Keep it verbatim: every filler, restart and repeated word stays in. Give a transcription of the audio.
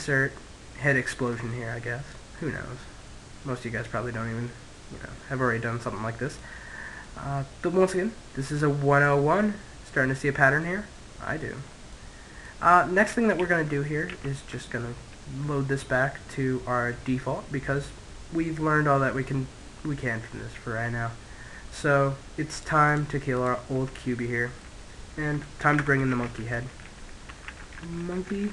Insert head explosion here, I guess. Who knows? Most of you guys probably don't even, you know, have already done something like this. Uh, but once again, this is a one oh one. Starting to see a pattern here? I do. Uh, next thing that we're going to do here is just going to load this back to our default, because we've learned all that we can we can from this for right now. So it's time to kill our old Q B here, and time to bring in the monkey head. Monkey